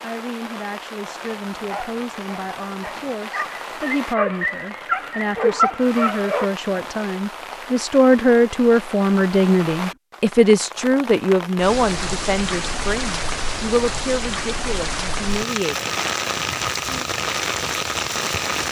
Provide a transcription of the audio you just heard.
Irene had actually striven to oppose him by armed force, but he pardoned her, and after secluding her for a short time, restored her to her former dignity. If it is true that you have no one to defend your spring, you will appear ridiculous and humiliated.